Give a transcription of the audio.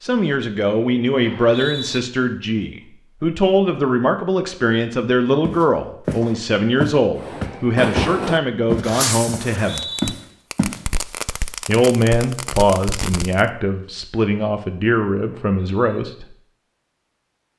Some years ago, we knew a brother and sister G, who told of the remarkable experience of their little girl, only 7 years old, who had a short time ago gone home to heaven. The old man paused in the act of splitting off a deer rib from his roast.